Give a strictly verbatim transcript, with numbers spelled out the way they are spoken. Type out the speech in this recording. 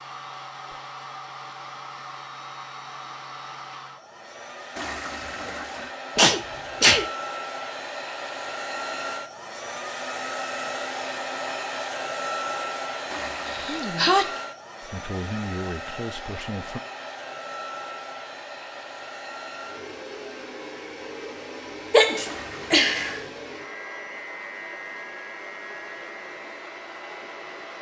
Hot. Central Henry, a close personal friend.